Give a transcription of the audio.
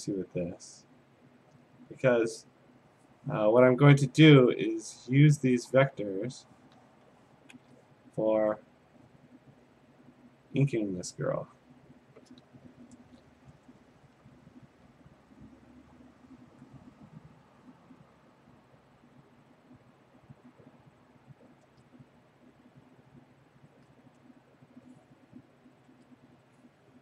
see with this, because what I'm going to do is use these vectors for inking this girl.